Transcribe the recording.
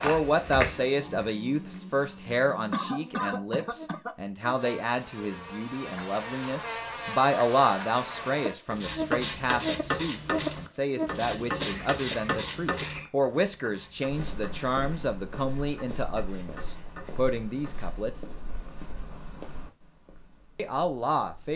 For what thou sayest of a youth's first hair on cheek and lips, and how they add to his beauty and loveliness, by Allah, thou strayest from the straight path of sooth, and sayest that which is other than the truth. For whiskers change the charms of the comely into ugliness. Quoting these couplets. Allah